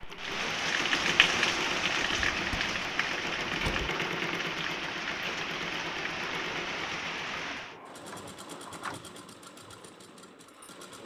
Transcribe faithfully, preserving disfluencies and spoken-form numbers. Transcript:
(no speech)